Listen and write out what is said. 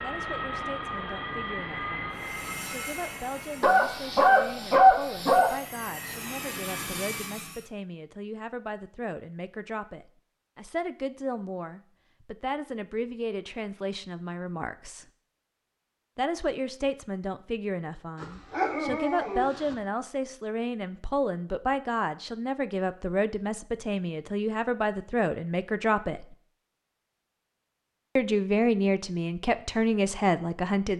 That is what your statesmen don't figure enough on. She'll give up Belgium and Western and Poland, but by God, she'll never give up the road to Mesopotamia till you have her by the throat and make her drop it. I said a good deal more, but that is an abbreviated translation of my remarks. That is what your statesmen don't figure enough on. She'll give up Belgium and Alsace-Lorraine and Poland, but by God, she'll never give up the road to Mesopotamia till you have her by the throat and make her drop it. He drew very near to me and kept turning his head like a hunted